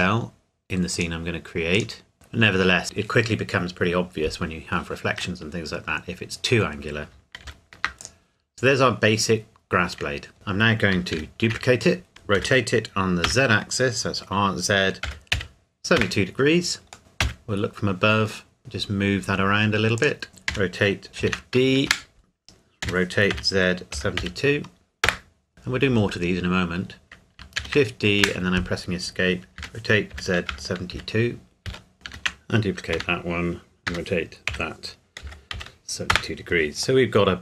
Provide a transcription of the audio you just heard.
out in the scene I'm going to create. Nevertheless, it quickly becomes pretty obvious when you have reflections and things like that if it's too angular. So there's our basic grass blade. I'm now going to duplicate it, rotate it on the Z axis, that's RZ 72 degrees. We'll look from above, just move that around a little bit. Rotate Shift D, rotate Z 72. And we'll do more to these in a moment. Shift D, and then I'm pressing Escape, rotate Z 72. And duplicate that one and rotate that 72 degrees. So we've got a